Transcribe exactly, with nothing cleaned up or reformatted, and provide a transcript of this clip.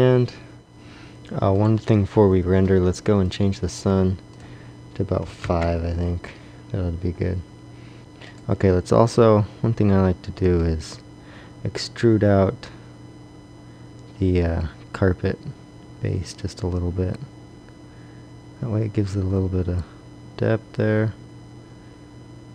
And uh, one thing before we render, let's go and change the sun to about five, I think. That would be good. Okay, let's also, one thing I like to do is extrude out the uh, carpet base just a little bit. That way it gives it a little bit of depth there.